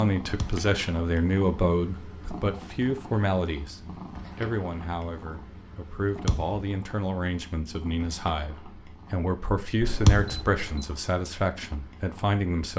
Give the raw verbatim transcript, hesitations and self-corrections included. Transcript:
Army took possession of their new abode with but few formalities. Everyone, however, approved of all the internal arrangements of Nina's Hive, and were profuse in their expressions of satisfaction at finding themselves